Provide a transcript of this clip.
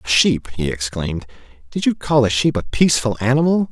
"Sheep!" he exclaimed. "Did you call a sheep a peaceful animal?